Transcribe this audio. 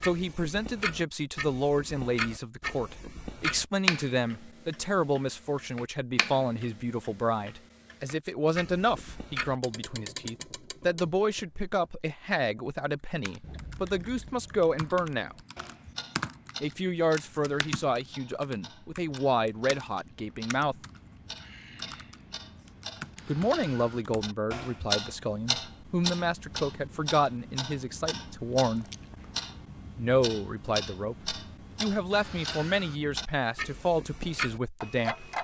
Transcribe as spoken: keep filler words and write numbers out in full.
So he presented the gypsy to the lords and ladies of the court, explaining to them the terrible misfortune which had befallen his beautiful bride. As if it wasn't enough, he grumbled between his teeth, that the boy should pick up a hag without a penny, but the goose must go and burn now. A few yards further he saw a huge oven, with a wide, red-hot, gaping mouth. "Good morning, lovely golden bird," replied the scullion, whom the master cook had forgotten in his excitement to warn. "No," replied the rope, "you have left me for many years past to fall to pieces with the damp.